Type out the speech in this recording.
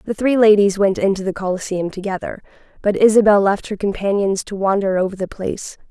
The three ladies went into the Colosseum together, but Isabel left her companions to wander over the place.